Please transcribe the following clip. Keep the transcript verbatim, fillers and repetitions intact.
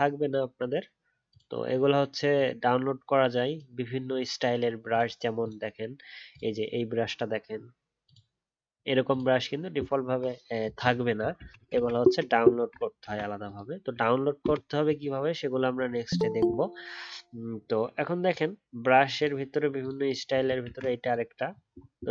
থাকবে না আপনাদের। তো এগুলো হচ্ছে ডাউনলোড করা যায়, বিভিন্ন স্টাইলের ব্রাশ, যেমন দেখেন এই যে এই ব্রাশটা দেখেন, এরকম ব্রাশ কিন্তু ডিফল্ট ভাবে থাকবে না, এগুলো হচ্ছে ডাউনলোড করতে হয় আলাদাভাবে। তো ডাউনলোড করতে হবে কিভাবে সেগুলো আমরা নেক্সটে দেখব। তো এখন দেখেন ব্রাশের ভিতরে বিভিন্ন স্টাইলের ভিতরে এটা আরেকটা, তো